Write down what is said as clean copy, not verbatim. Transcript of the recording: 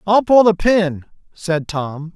"I'll pull the pin," said Tom.